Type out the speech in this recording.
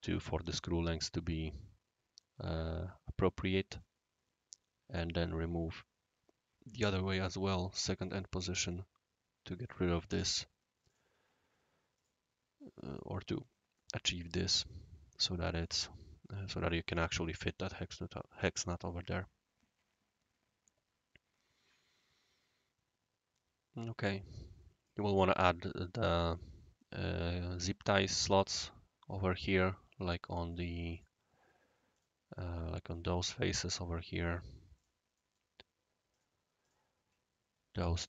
for the screw lengths to be appropriate, and then remove the other way as well, second end position, to get rid of this or to achieve this, so that it's so that you can actually fit that hex nut over there. Okay, you will want to add the zip tie slots over here, like on the those faces over here. Those